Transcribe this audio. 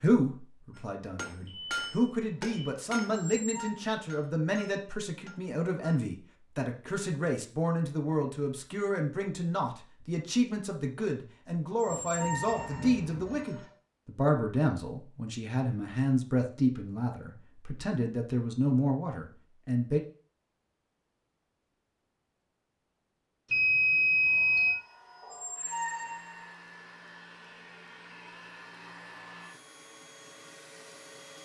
"Who?" replied Don Quixote. "Who could it be but some malignant enchanter of the many that persecute me out of envy, that accursed race born into the world to obscure and bring to naught the achievements of the good, and glorify and exalt the deeds of the wicked?" The barber damsel, when she had him a hand's breadth deep in lather, pretended that there was no more water, and bade